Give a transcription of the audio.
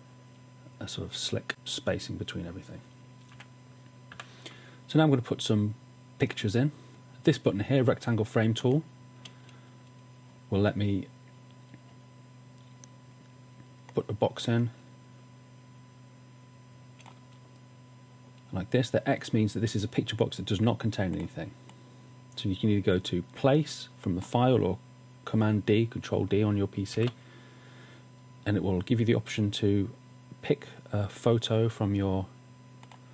a sort of slick spacing between everything. So now I'm going to put some pictures in. This button here, rectangle frame tool, will let me put a box in like this. The X means that this is a picture box that does not contain anything. So you can either go to place from the file or Command D, Control D on your PC, and it will give you the option to pick a photo from your